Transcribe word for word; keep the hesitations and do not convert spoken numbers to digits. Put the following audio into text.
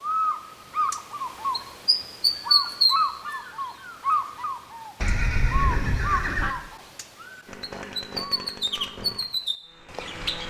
(no speech)